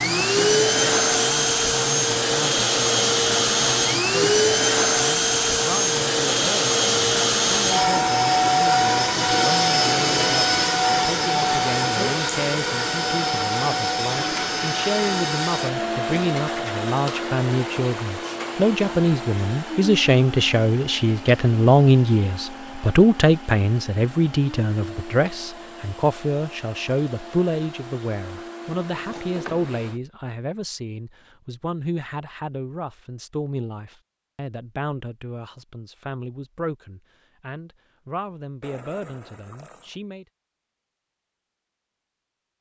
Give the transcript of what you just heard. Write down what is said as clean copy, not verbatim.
Time by time unfortunately, wrong answer individuals leaders running local governments and taking up again their own cares and duties of a mother's life and sharing with the mother the bringing up of a large family of children. No Japanese woman is ashamed to show that she is getting along in years, but all take pains that every detail of the dress and coiffure shall show the full age of the wearer. One of the happiest old ladies I have ever seen was one who had had a rough and stormy life. The tie that bound her to her husband's family was broken, and, rather than be a burden to them, she made